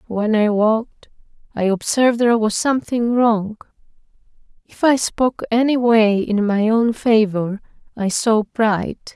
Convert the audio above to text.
When I walked, I observed there was something wrong. If I spoke any way in my own favor, I saw pride.